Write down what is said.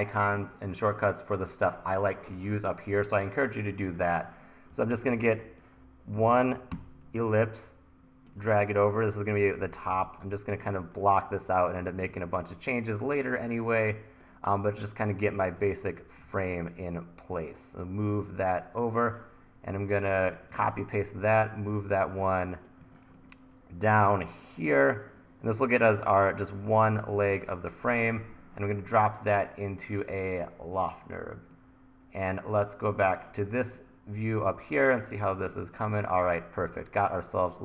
icons and shortcuts for the stuff I like to use up here, so I encourage you to do that. So I'm just going to get one ellipse, drag it over. This is going to be at the top. I'm just going to kind of block this out and end up making a bunch of changes later anyway, but just kind of get my basic frame in place. So move that over, and I'm going to copy paste that, move that one down here, and this will get us our just one leg of the frame, and I'm going to drop that into a loft node. And let's go back to this view up here and see how this is coming. All right, perfect. Got ourselves